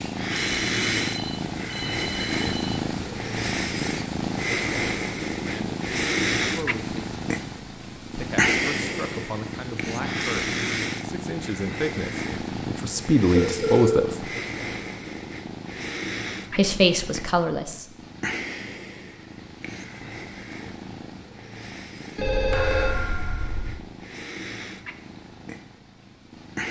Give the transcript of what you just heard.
The head first struck upon a kind of black earth, 6 inches in thickness, which was speedily disposed of. His face was colorless.